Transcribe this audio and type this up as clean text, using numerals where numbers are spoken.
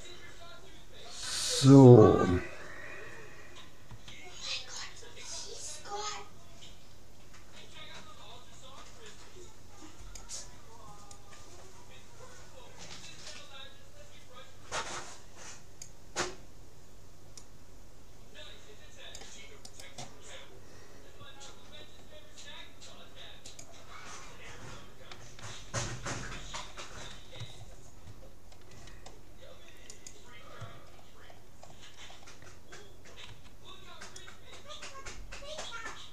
So.